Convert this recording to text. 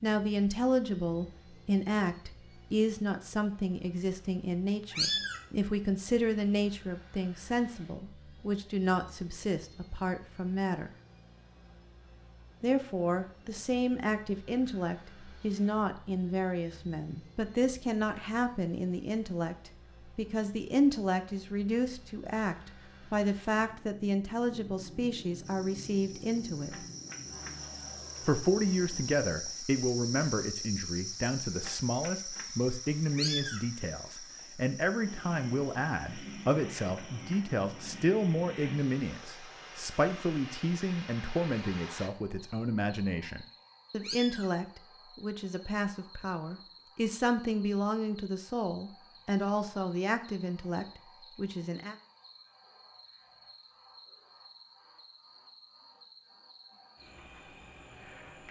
Now the intelligible in act is not something existing in nature, if we consider the nature of things sensible, which do not subsist apart from matter. Therefore, the same active intellect is not in various men. But this cannot happen in the intellect, because the intellect is reduced to act by the fact that the intelligible species are received into it. For 40 years together, it will remember its injury down to the smallest, most ignominious details, and every time will add, of itself, details still more ignominious, spitefully teasing and tormenting itself with its own imagination. The intellect, which is a passive power, is something belonging to the soul, and also the active intellect, which is an act.